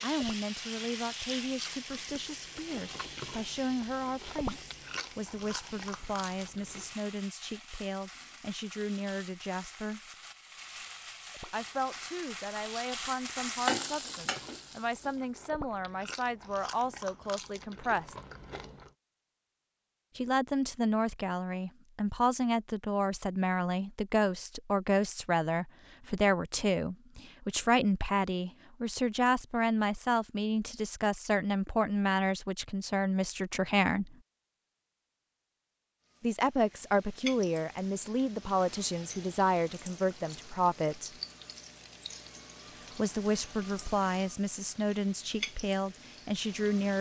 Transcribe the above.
I only meant to relieve Octavia's superstitious fears by showing her our pranks," was the whispered reply as Mrs. Snowdon's cheek paled and she drew nearer to Jasper. I felt, too, that I lay upon some hard substance, and by something similar my sides were also closely compressed. She led them to the north gallery, and pausing at the door said merrily, "The ghost, or ghosts rather, for there were two, which frightened Patty, were Sir Jasper and myself meeting to discuss certain important matters which concern Mr. Treherne." These epochs are peculiar and mislead the politicians who desire to convert them to profit, was the whispered reply as Mrs. Snowdon's cheek paled and she drew nearer